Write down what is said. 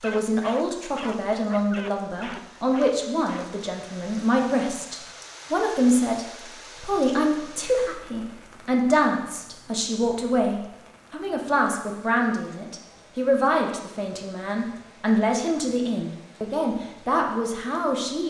There was an old truckle bed among the lumber, on which one of the gentlemen might rest. One of them said, "Polly, I'm too happy," and danced as she walked away. Having a flask with brandy in it, he revived the fainting man and led him to the inn. Again, that was how she